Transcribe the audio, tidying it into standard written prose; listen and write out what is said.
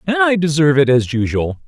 And I deserve it as usual.